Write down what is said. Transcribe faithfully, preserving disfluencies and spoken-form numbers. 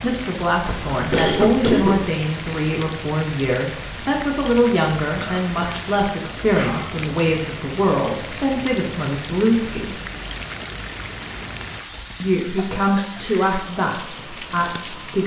Mister Blackthorne had only been ordained three or four years, and was a little younger and much less experienced in the ways of the world than Sigismund Zaluski. "You who comes to us thus," asked Sigismund,